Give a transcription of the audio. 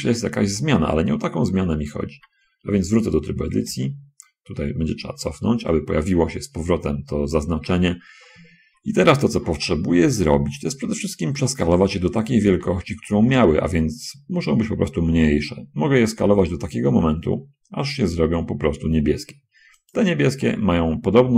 jest jakaś zmiana, ale nie o taką zmianę mi chodzi. A więc wrócę do trybu edycji. Tutaj będzie trzeba cofnąć, aby pojawiło się z powrotem to zaznaczenie. I teraz to, co potrzebuję zrobić, to jest przede wszystkim przeskalować je do takiej wielkości, którą miały, a więc muszą być po prostu mniejsze. Mogę je skalować do takiego momentu, aż się zrobią po prostu niebieskie. Te niebieskie mają podobną